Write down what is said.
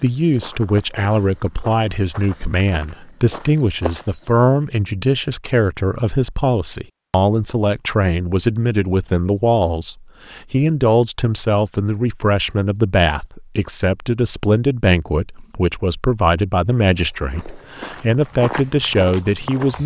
The use to which Alaric applied his new command distinguishes the firm and judicious character of his policy. Small and select train was admitted within the walls. He indulged himself in the refreshment of the bath, accepted a splendid banquet, which was provided by the magistrate, and affected to show that he was